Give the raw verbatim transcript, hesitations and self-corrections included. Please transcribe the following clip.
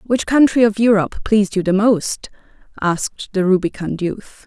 "Which country of Europe pleased you the most?" asked the rubicund youth.